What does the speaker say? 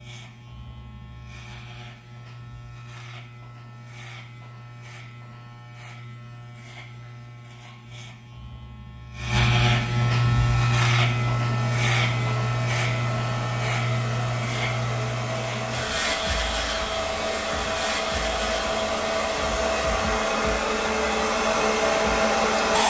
(no speech)